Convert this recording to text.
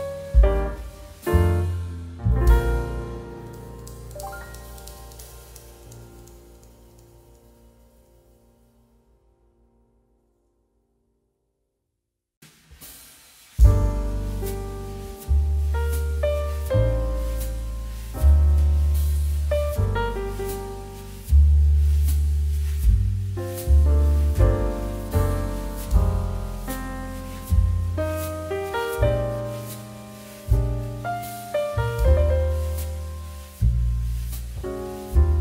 (no speech)